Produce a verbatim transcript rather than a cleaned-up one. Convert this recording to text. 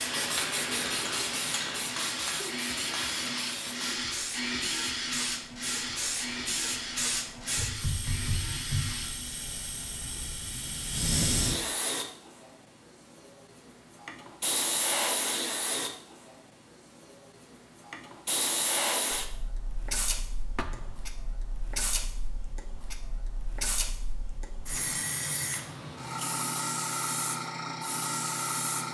(no speech)